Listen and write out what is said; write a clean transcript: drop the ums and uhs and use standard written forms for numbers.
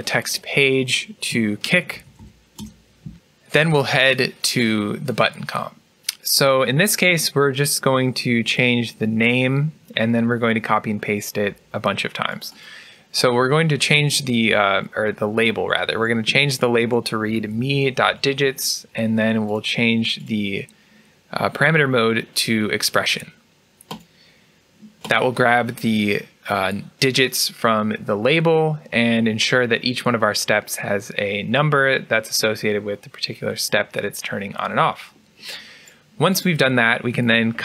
text page to Kik. Then we'll head to the button comp. So in this case, we're just going to change the name, and then we're going to copy and paste it a bunch of times. So we're going to change the label rather. We're going to change the label to read me.digits, and then we'll change the parameter mode to expression. That will grab the digits from the label and ensure that each one of our steps has a number that's associated with the particular step that it's turning on and off. Once we've done that, we can then